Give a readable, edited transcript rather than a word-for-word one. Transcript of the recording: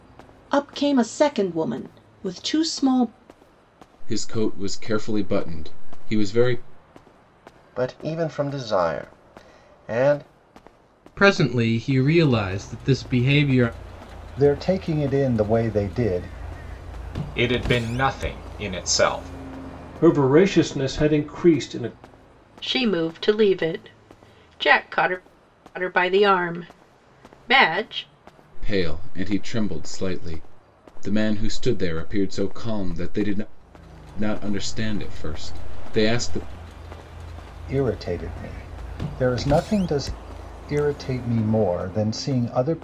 Up came a second woman, with 2 small... His coat was carefully buttoned. He was very... but even from desire. And... presently he realized that this behavior... They're taking it in the way they did. It had been nothing in itself. Her voraciousness had increased in a... She moved to leave it. Jack caught her by the arm. Madge... Pale, and he trembled slightly. The man who stood there appeared so calm that they did not understand at first. They asked the... irritated me. There is nothing does irritate me more than seeing other